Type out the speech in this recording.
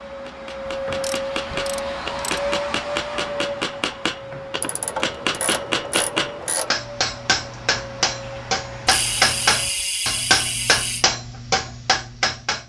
(no speech)